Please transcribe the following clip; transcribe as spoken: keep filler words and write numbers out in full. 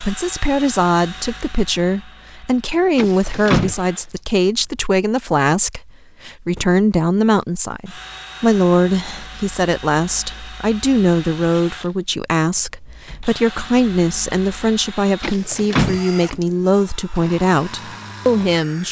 Princess Parizade took the pitcher, and carrying with her besides the cage, the twig, and the flask, returned down the mountainside. "My lord," he said at last, "I do know the road for which you ask, but your kindness and the friendship I have conceived for you make me loath to point it out." "Kill him!"